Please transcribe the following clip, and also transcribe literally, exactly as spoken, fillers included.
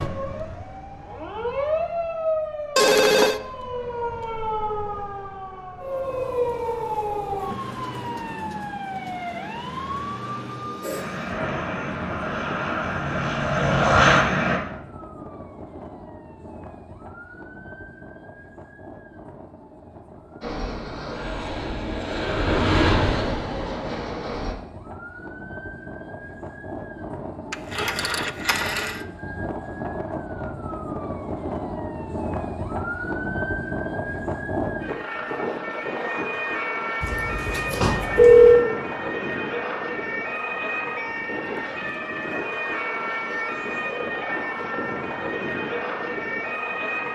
(no speech)